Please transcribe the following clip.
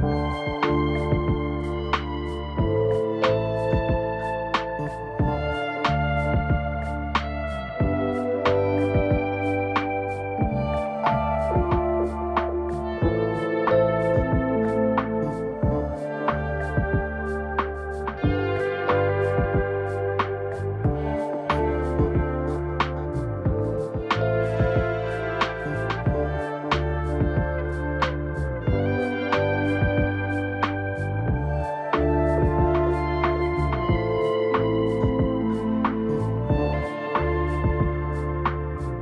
(no speech)